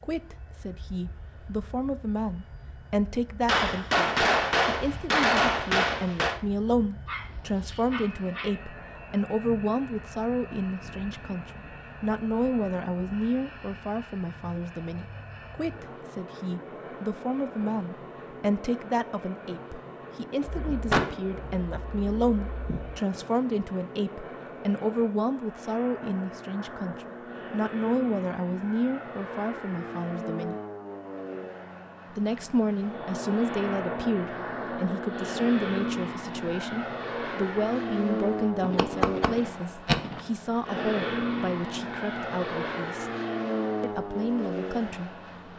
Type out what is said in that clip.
"Quit," said he, "the form of a man, and take that of an ape." He instantly disappeared and left me alone, transformed into an ape, and overwhelmed with sorrow in a strange country, not knowing whether I was near or far from my father's dominion. "Quit," said he, "the form of a man, and take that of an ape." He instantly disappeared and left me alone, transformed into an ape, and overwhelmed with sorrow in a strange country, not knowing whether I was near or far from my father's dominion. The next morning, as soon as daylight appeared, and he could discern the nature of his situation, the well being broken down in several places, he saw a hole by which he crept out with ease. A plain level country,